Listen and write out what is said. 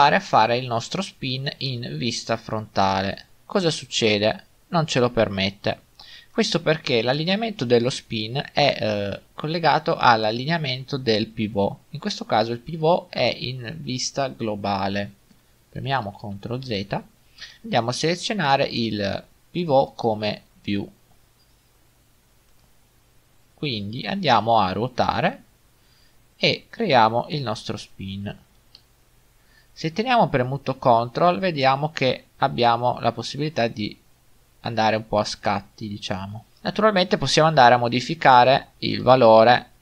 a fare il nostro spin in vista frontale. Cosa succede? Non ce lo permette. Questo perché l'allineamento dello spin è collegato all'allineamento del pivot. In questo caso il pivot è in vista globale. Premiamo CTRL Z, andiamo a selezionare il pivot come view. Quindi andiamo a ruotare e creiamo il nostro spin. Se teniamo premuto CTRL vediamo che abbiamo la possibilità di andare un po' a scatti, diciamo. Naturalmente possiamo andare a modificare il valore